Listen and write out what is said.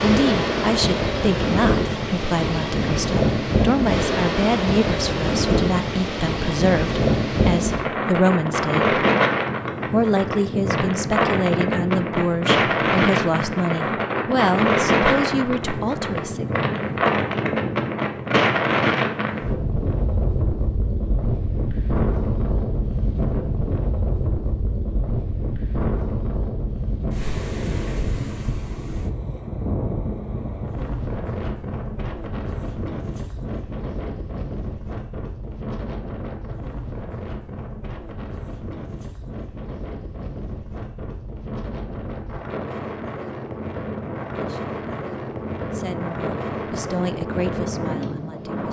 "Indeed, I should think not," replied Monte Cristo. "Dormice are bad neighbors for us who do not eat them preserved, as the Romans did." "More likely he has been speculating on the Bourse and has lost money." "Well, suppose you were to alter a signal?" "I should," said Morrel, bestowing a grateful smile on Monte Cristo.